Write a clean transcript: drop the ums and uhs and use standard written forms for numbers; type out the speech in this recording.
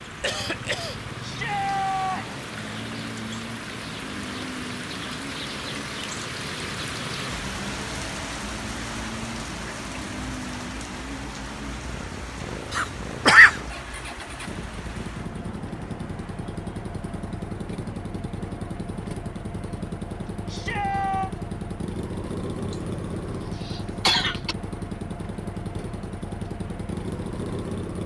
(no speech)